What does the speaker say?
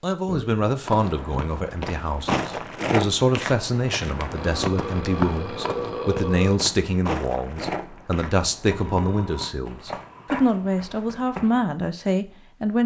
I've always been rather fond of going over empty houses. There's a sort of fascination about the desolate, empty rooms, with the nails sticking in the walls, and the dust thick upon the window-sills. Good Lord, Waste, I was half mad, I say, and when